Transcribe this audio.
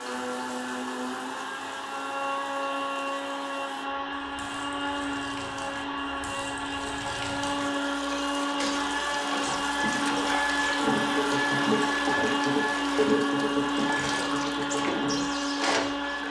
(no speech)